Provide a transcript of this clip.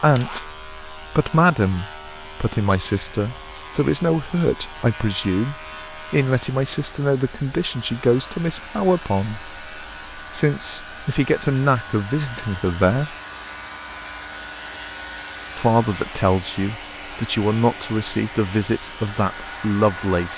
Aunt, but madam, put in my sister, there is no hurt, I presume, in letting my sister know the condition she goes to Miss Howe upon, since if he gets a knack of visiting her there, father that tells you that you are not to receive the visits of that Lovelace